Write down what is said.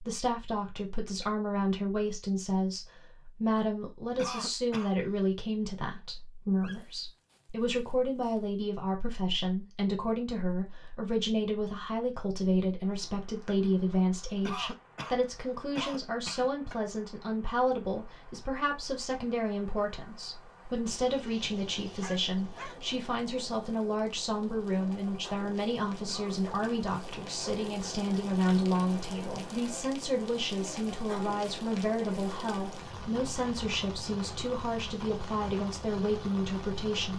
The staff doctor puts his arm around her waist and says, "Madam, let us assume that it really came to that," murmurs. It was recorded by a lady of our profession, and according to her, originated with a highly cultivated and respected lady of advanced age. That its conclusions are so unpleasant and unpalatable is perhaps of secondary importance. But instead of reaching the chief physician, she finds herself in a large somber room in which there are many officers and army doctors sitting and standing around a long table. These censored wishes seem to arise from a veritable hell. No censorship seems too harsh to be applied against their waking interpretation.